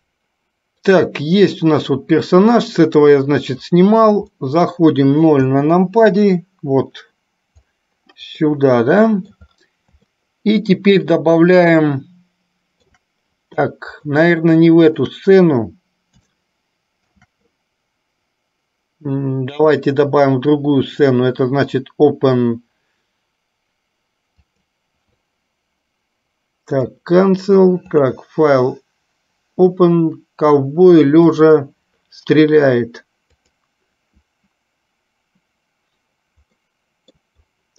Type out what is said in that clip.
Так, есть у нас вот персонаж. С этого я, значит, снимал. Заходим 0 на нампаде. Вот сюда, да. И теперь добавляем... Так, наверное, не в эту сцену. Давайте добавим в другую сцену. Это значит open. Так, cancel. Так, файл open. Ковбой лежа стреляет.